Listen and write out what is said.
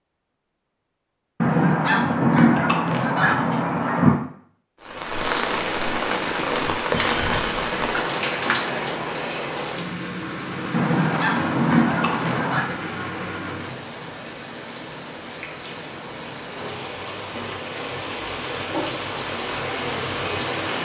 (no speech)